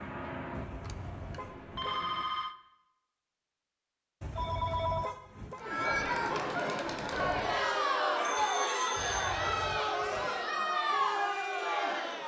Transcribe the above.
(no speech)